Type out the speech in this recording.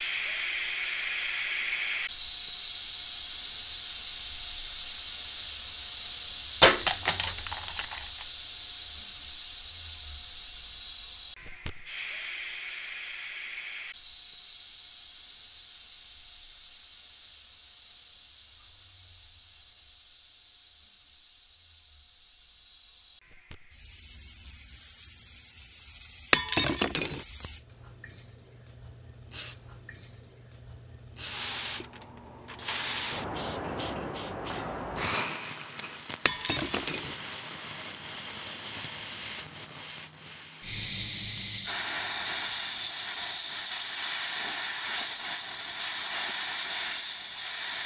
(no speech)